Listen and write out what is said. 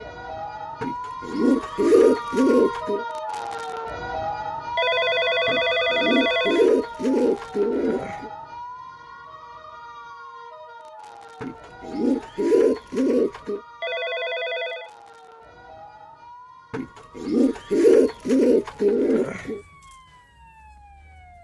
(no speech)